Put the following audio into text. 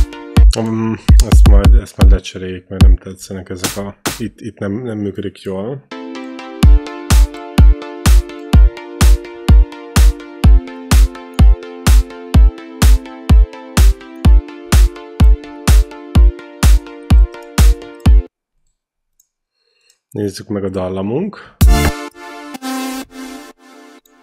Ezt majd lecseréljük, mert nem tetszenek ezek a... Itt nem működik jól. Nézzük meg a dallamunk.